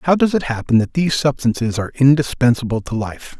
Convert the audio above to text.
How does it happen that these substances are indispensable to life?